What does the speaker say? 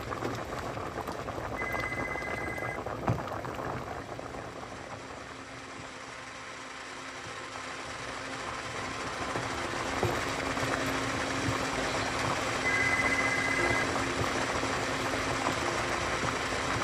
(no speech)